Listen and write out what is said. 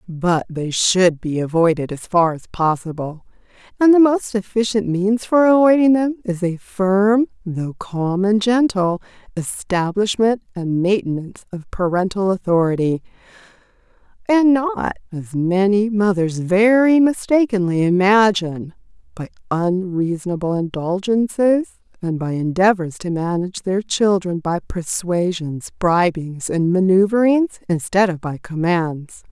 but they should be avoided as far as possible. And the most efficient means for avoiding them is a firm, though calm and gentle, establishment and maintenance of parental authority. And not, as many mothers very mistakenly imagine, by unreasonable indulgences and by endeavors to manage their children by persuasions, bribings, and maneuverings instead of by commands.